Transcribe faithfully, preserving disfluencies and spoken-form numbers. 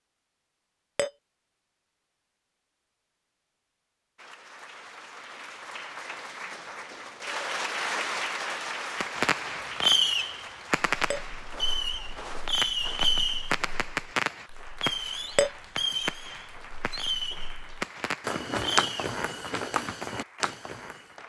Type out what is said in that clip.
(no speech)